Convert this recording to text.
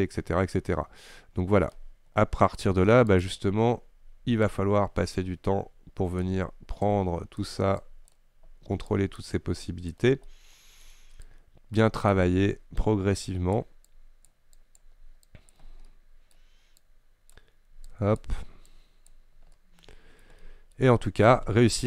etc., etc. Donc voilà, à partir de là, justement, il va falloir passer du temps pour venir prendre tout ça, contrôler toutes ces possibilités, bien travailler progressivement. Hop. Et en tout cas, réussir